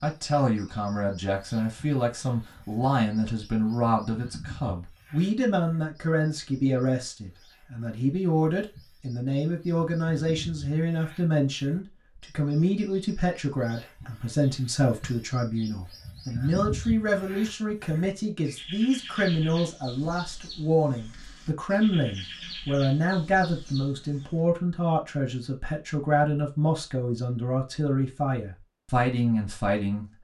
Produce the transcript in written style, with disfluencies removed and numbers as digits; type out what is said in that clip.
I tell you, Comrade Jackson, I feel like some lion that has been robbed of its cub. We demand that Kerensky be arrested, and that he be ordered, in the name of the organizations hereinafter mentioned, to come immediately to Petrograd and present himself to the tribunal. The Military Revolutionary Committee gives these criminals a last warning. The Kremlin, where are now gathered the most important art treasures of Petrograd and of Moscow, is under artillery fire. Fighting and fighting,